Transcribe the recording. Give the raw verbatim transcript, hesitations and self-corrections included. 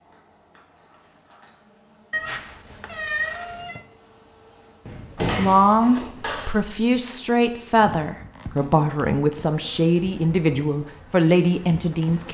Long, profuse straight feather. Her bartering with some shady individual for Lady Enterdean's